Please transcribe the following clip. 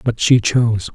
but she chose